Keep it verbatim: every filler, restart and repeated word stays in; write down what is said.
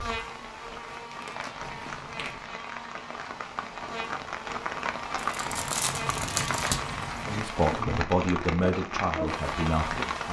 On the spot where the body of the murdered child had been after.